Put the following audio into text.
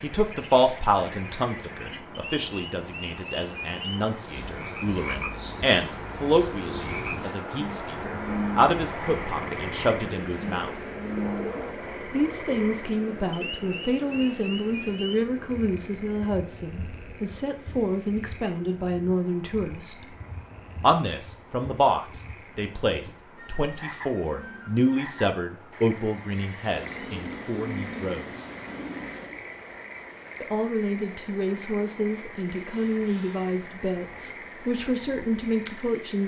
He took the false palate and tongue clicker, officially designated as an enunciator, Ullerin, and, colloquially, as a geek speaker, out of his coat pocket and shoved it into his mouth. These things came about through a fatal resemblance of the river Colusa to the Hudson, as set forth and expounded by a northern tourist. On this, from the box, they placed 24 newly severed, opal-grinning heads in 4 neat rows. All related to racehorses and to cunningly devised bets, which were certain to make the fortunes